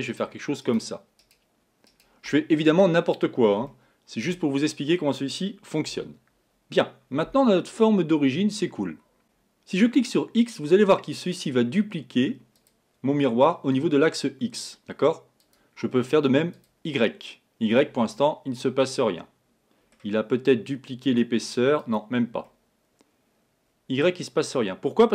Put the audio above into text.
je vais faire quelque chose comme ça. Je fais évidemment n'importe quoi, hein. C'est juste pour vous expliquer comment celui-ci fonctionne. Bien, maintenant notre forme d'origine, c'est cool. Si je clique sur X, vous allez voir que celui-ci va dupliquer mon miroir au niveau de l'axe X, d'accord? Je peux faire de même Y. Y, pour l'instant, il ne se passe rien. Il a peut-être dupliqué l'épaisseur, non, même pas. Y, il ne se passe rien. Pourquoi ?